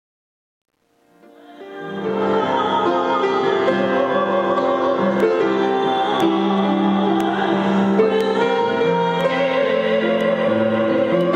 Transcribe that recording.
(no speech)